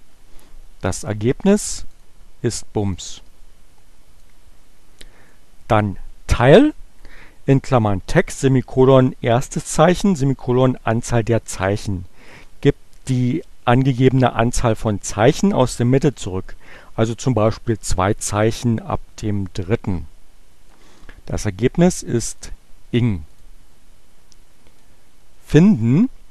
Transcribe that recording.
Das Ergebnis ist Bums. Dann Teil, in Klammern Text, Semikolon, erstes Zeichen, Semikolon, Anzahl der Zeichen. Gibt die angegebene Anzahl von Zeichen aus der Mitte zurück. Also zum Beispiel 2 Zeichen ab dem 3. Das Ergebnis ist ing. Finden